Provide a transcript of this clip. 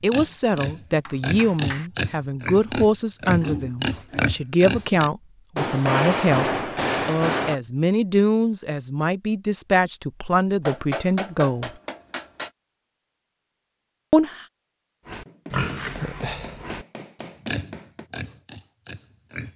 It was settled that the yeomen, having good horses under them, should give account, with the miners' help, of as many Doones as might be dispatched to plunder the pretended gold.